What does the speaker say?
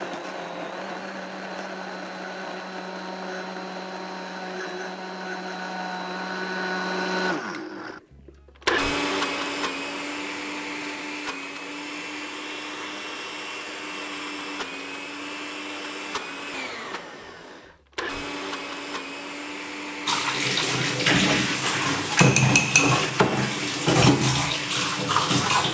(no speech)